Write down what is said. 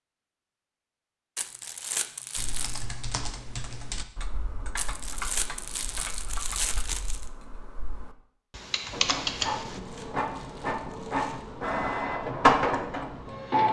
(no speech)